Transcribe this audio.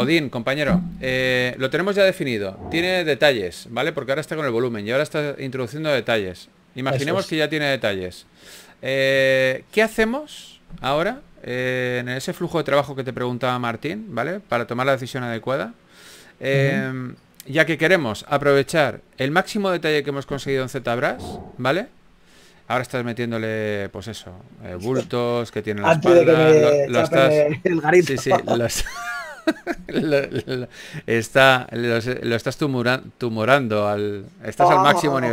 Odín, compañero, lo tenemos ya definido. Tiene detalles, ¿vale? Porque ahora está con el volumen y ahora está introduciendo detalles. Imaginemos que ya tiene detalles. ¿Qué hacemos ahora en ese flujo de trabajo que te preguntaba Martín, ¿vale? Para tomar la decisión adecuada. Ya que queremos aprovechar el máximo detalle que hemos conseguido en ZBrush, ¿vale? Ahora estás metiéndole, pues eso, bultos que tiene la espalda. El garito. Sí, lo estás tumorando estás al máximo nivel.